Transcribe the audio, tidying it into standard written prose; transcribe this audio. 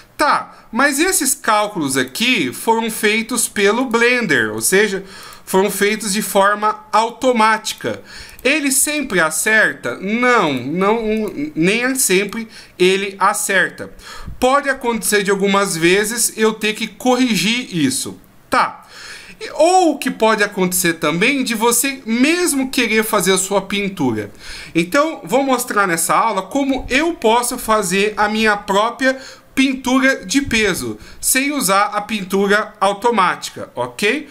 Tá, mas esses cálculos aqui foram feitos pelo Blender, ou seja, foram feitos de forma automática. Ele sempre acerta? Não, nem sempre ele acerta. Pode acontecer de algumas vezes eu ter que corrigir isso. Tá. Ou o que pode acontecer também de você mesmo querer fazer a sua pintura. Então, vou mostrar nessa aula como eu posso fazer a minha própria pintura de peso, sem usar a pintura automática, ok?